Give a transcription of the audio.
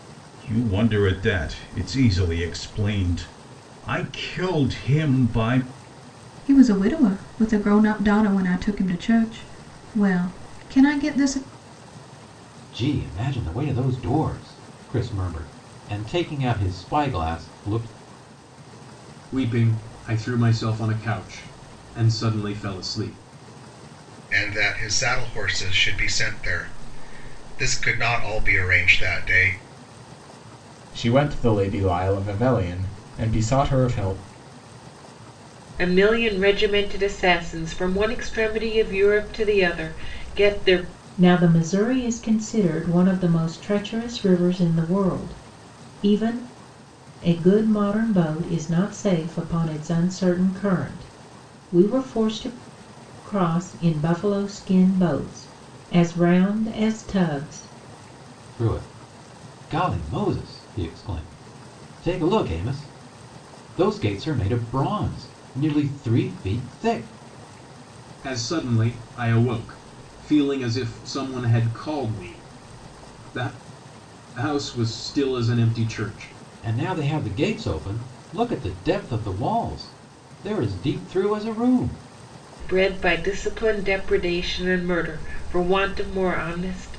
You wonder at that. It's easily explained. I killed him by... He was a widower with a grown-up daughter when I took him to church. Well, can I get this... Gee, imagine the weight of those doors, Chris murmured, and taking out his spyglass, looked... Weeping, I threw myself on a couch, and suddenly fell asleep. And that his saddle horses should be sent there. This could not all be arranged that day. She went to the Lady Lyle of Avelion, and besought her of help. 1,000,000 regimented assassins from one extremity of Europe to the other get their... Now the Missouri is considered one of the most treacherous rivers in the world. Even a good modern boat is not safe upon its uncertain current. We were forced to cross in buffalo skin boats, as round as tugs. Pruitt. Golly Moses, he exclaimed. Take a look, Amos. Those gates are made of bronze, nearly 3 feet thick. As suddenly I awoke, feeling as if someone had called me. That house was still as an empty church. And now they have the gates open. Look at the depth of the walls. They're as deep through as a room. Bred by discipline, depredation, and murder, for want of more honest